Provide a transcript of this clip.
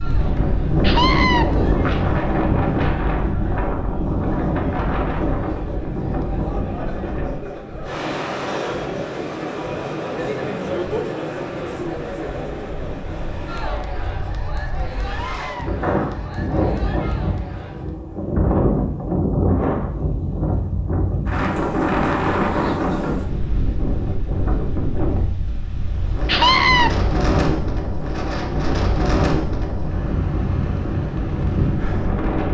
(no speech)